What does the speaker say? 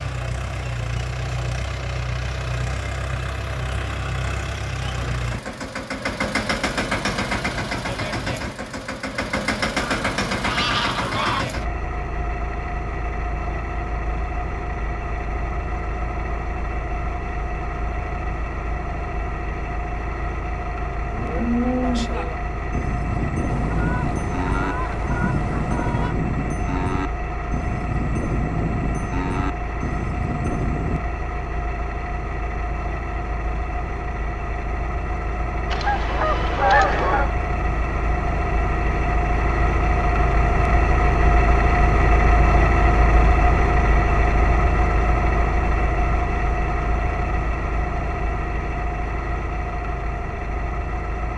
(no speech)